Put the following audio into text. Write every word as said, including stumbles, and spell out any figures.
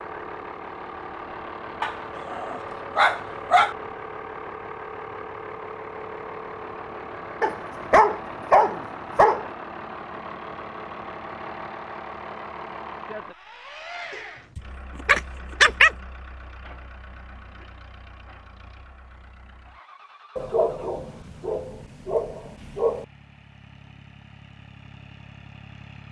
(no speech)